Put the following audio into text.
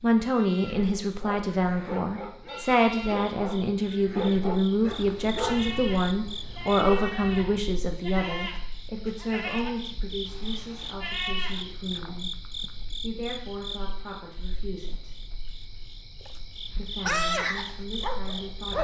Montoni, in his reply to Valancourt, said that as an interview could neither remove the objections of the one or overcome the wishes of the other, it would serve only to produce useless altercation between them. He therefore thought proper to refuse it. The family from this time we thought